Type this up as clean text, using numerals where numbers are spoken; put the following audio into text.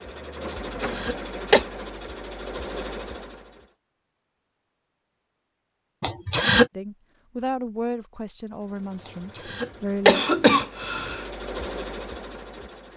Without a word of question or remonstrance, very low.